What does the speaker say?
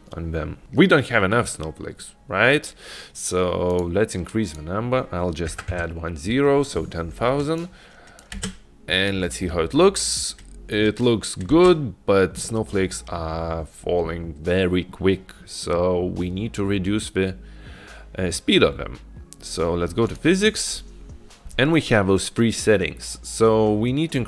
on them. We don't have enough snowflakes, right? So let's increase the number. I'll just add 1 0, so 10,000. And let's see how it looks. It looks good, but snowflakes are falling very quick. So we need to reduce the speed of them. So let's go to physics. And we have those 3 settings. So we need to